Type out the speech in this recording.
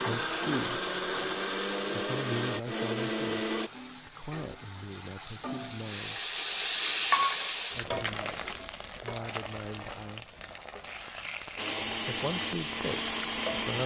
One, two, six.